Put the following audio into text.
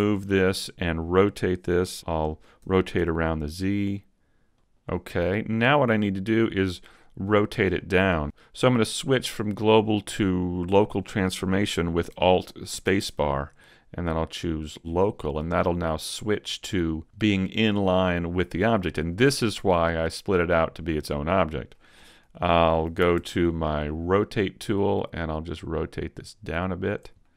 move this and rotate this. I'll rotate around the Z. Okay, now what I need to do is rotate it down. So I'm going to switch from global to local transformation with Alt spacebar, and then I'll choose local, and that'll now switch to being in line with the object. And this is why I split it out to be its own object. I'll go to my rotate tool and I'll just rotate this down a bit.